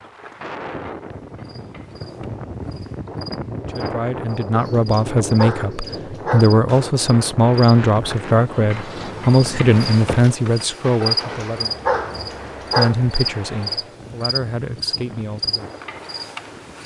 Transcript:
Jet dried and did not rub off as a makeup, and there were also some small round drops of dark red, almost hidden in the fancy red scrollwork of the lettering. Lantern Pictures Inc. The latter had escaped me altogether.